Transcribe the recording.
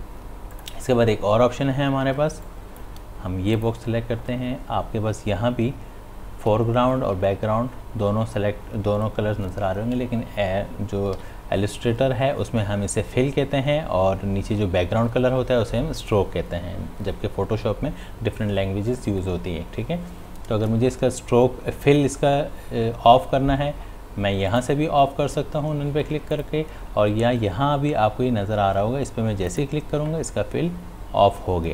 इसके बाद एक और ऑप्शन है हमारे पास, हम ये बॉक्स सेलेक्ट करते हैं। आपके पास यहाँ भी फोरग्राउंड और बैकग्राउंड दोनों कलर्स नज़र आ रहे होंगे, लेकिन जो इलस्ट्रेटर है उसमें हम इसे फिल कहते हैं और नीचे जो बैकग्राउंड कलर होता है उसे हम स्ट्रोक कहते हैं, जबकि फ़ोटोशॉप में डिफरेंट लैंग्वेजेस यूज़ होती है। ठीक है, तो अगर मुझे इसका स्ट्रोक फिल इसका ऑफ़ करना है, मैं यहाँ से भी ऑफ़ कर सकता हूँ नन पे क्लिक करके, और या यहाँ भी आपको ये नज़र आ रहा होगा, इस पर मैं जैसे ही क्लिक करूँगा इसका फिल ऑफ़ हो गया।